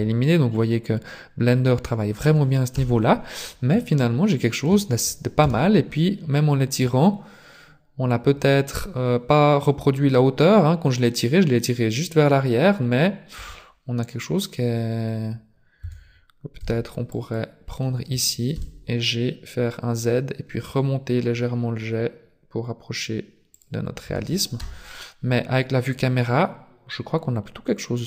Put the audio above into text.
éliminer. Donc vous voyez que Blender travaille vraiment bien à ce niveau-là, mais finalement j'ai quelque chose de pas mal, et puis même en l'étirant, on n'a peut-être pas reproduit la hauteur, hein. Quand je l'ai tiré juste vers l'arrière, mais on a quelque chose que peut-être on pourrait prendre ici et faire un Z et puis remonter légèrement le jet pour rapprocher de notre réalisme. Mais avec la vue caméra, je crois qu'on a plutôt quelque chose